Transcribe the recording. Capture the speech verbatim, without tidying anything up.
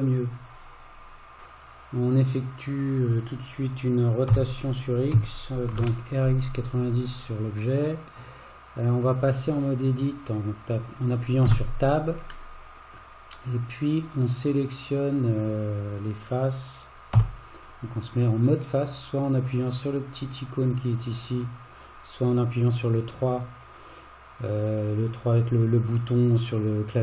mieux. On effectue euh, tout de suite une rotation sur X, euh, donc R X quatre-vingt-dix sur l'objet. Euh, on va passer en mode Edit en, en appuyant sur Tab. Et puis on sélectionne euh, les faces. Donc on se met en mode face, soit en appuyant sur le petit icône qui est ici, soit en appuyant sur le trois, euh, le trois avec le, le bouton sur le clavier.